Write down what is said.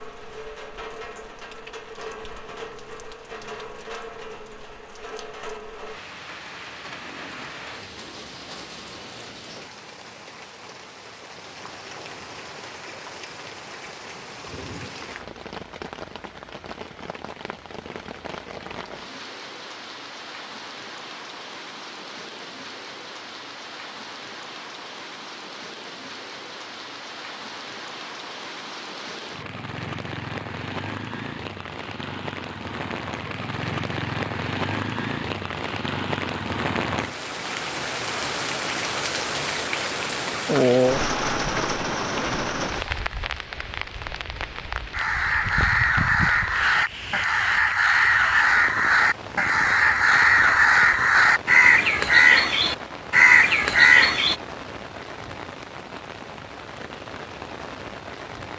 Oh,